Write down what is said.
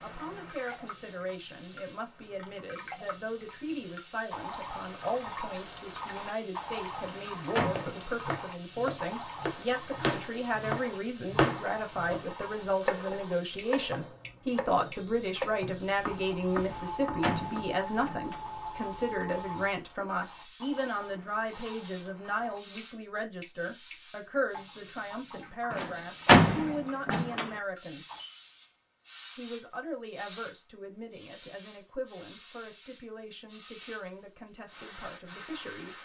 Upon a fair consideration, it must be admitted that though the treaty was silent upon all the points which the United States had made war for the purpose of enforcing, yet the country had every reason to be gratified with the result of the negotiation. He thought the British right of navigating the Mississippi to be as nothing, considered as a grant from us. Even on the dry pages of Niles' Weekly Register occurs the triumphant paragraph, "Who would not be an American?" He was utterly averse to admitting it as an equivalent for a stipulation securing the contested part of the fisheries.